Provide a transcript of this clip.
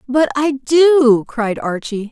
But I do, cried Archie.